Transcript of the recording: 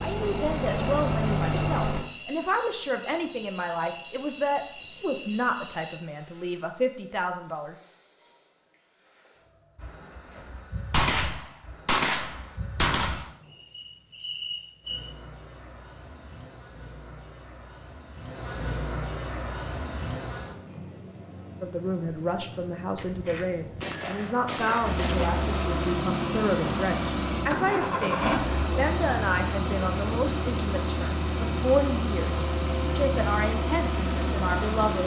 I knew Benda as well as I knew myself, and if I was sure of anything in my life, it was that he was not the type of man to leave a $50,000. The room had rushed from the house into the rain, and was not found until after he had become thoroughly drenched. As I have stated, Benda and I had been on the most intimate terms for 40 years. Jacob and our intense interest in our beloved